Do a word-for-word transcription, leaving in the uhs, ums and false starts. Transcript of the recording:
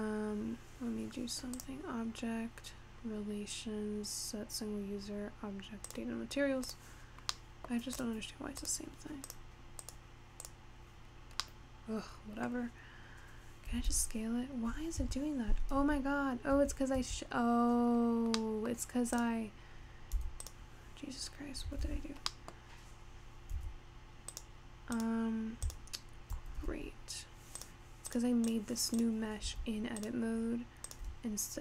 Um, let me do something. Object, relations, set single user, object, data, materials. I just don't understand why it's the same thing. Ugh, whatever. Can I just scale it? Why is it doing that? Oh my god. Oh, it's because I sh oh, it's because I Jesus Christ, what did I do? Um, great. It's because I made this new mesh in edit mode instead.